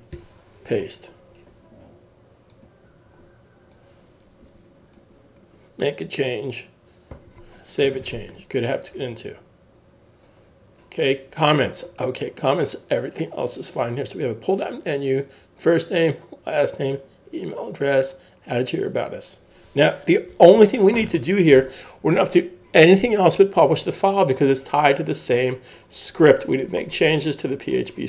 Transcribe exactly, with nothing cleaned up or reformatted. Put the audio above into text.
Paste. Make a change. Save a change. Could have to get into. Okay, comments. Okay, comments. Everything else is fine here. So we have a pull down menu. First name, last name, email address, attitude, about us. Now, the only thing we need to do here, we're not have to do anything else but publish the file because it's tied to the same script. We didn't make changes to the P H P